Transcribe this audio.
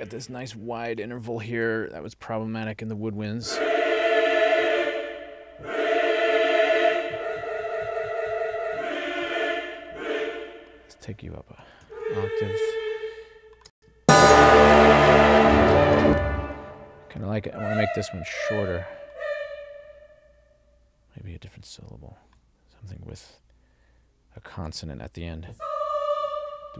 Got this nice wide interval here. That was problematic in the woodwinds. Let's take you up an octave. Kind of like it. I want to make this one shorter. Maybe a different syllable. Something with a consonant at the end.